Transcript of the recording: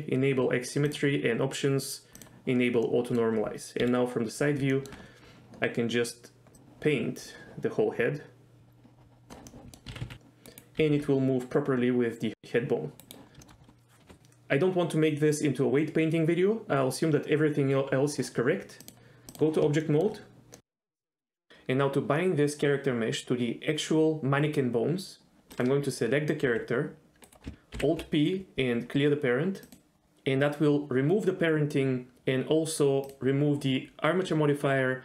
enable X-symmetry and options, enable auto-normalize. And now from the side view, I can just paint the whole head, and it will move properly with the head bone. I don't want to make this into a weight painting video. I'll assume that everything else is correct. Go to object mode. And now to bind this character mesh to the actual mannequin bones, I'm going to select the character, Alt-P and clear the parent. And that will remove the parenting and also remove the armature modifier